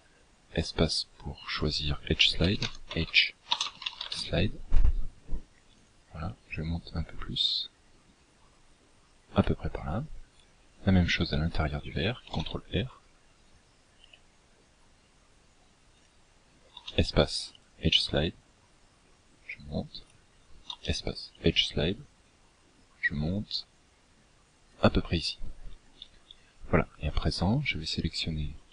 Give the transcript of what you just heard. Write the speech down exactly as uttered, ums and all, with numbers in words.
espace pour choisir Edge Slide, Edge Slide. Voilà, je monte un peu plus, à peu près par là. La même chose à l'intérieur du verre, contrôle R. Espace, Edge Slide, je monte. Espace, Edge Slide, je monte, à peu près ici. Voilà, et à présent, je vais sélectionner